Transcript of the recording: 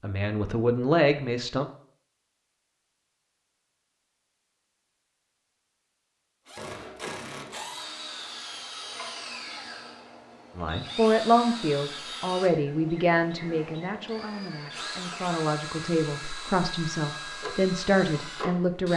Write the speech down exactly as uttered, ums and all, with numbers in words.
A man with a wooden leg may stump. Life. For at Longfield, already we began to make a natural almanac and chronological table, crossed himself, then started and looked around.